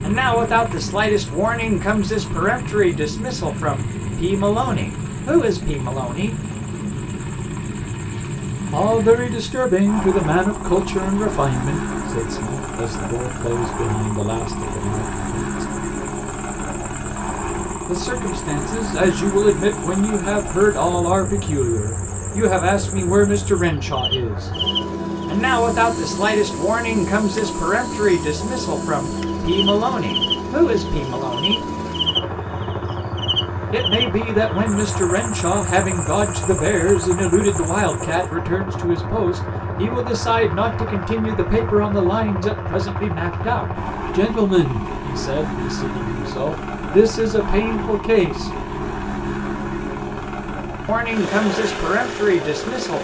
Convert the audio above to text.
And now, without the slightest warning, comes this peremptory dismissal from P. Maloney. Who is P. Maloney? All very disturbing to the man of culture and refinement, said Smith, as the door closed behind the last of the malcontents. The circumstances, as you will admit when you have heard all, are peculiar. You have asked me where Mr. Renshaw is. And now, without the slightest warning, comes this peremptory dismissal from P. Maloney. Who is P. Maloney? It may be that when Mr. Renshaw, having dodged the bears and eluded the wildcat, returns to his post, he will decide not to continue the paper on the lines at presently mapped out. Gentlemen, he said, reseating himself, this is a painful case. Warning comes this peremptory dismissal